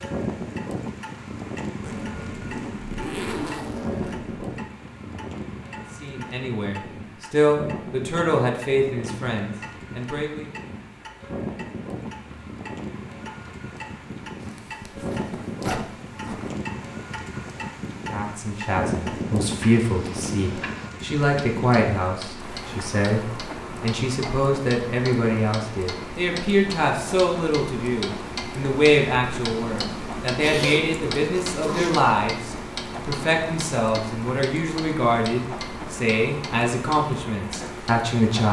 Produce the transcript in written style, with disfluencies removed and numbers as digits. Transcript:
Seen anywhere. Still, the turtle had faith in his friends, and bravely and chasm was fearful to see. She liked a quiet house, she said, and she supposed that everybody else did. They appeared to have so little to do in the way of actual work that they had made it the business of their lives to perfect themselves in what are usually regarded, say, as accomplishments. Catching the child.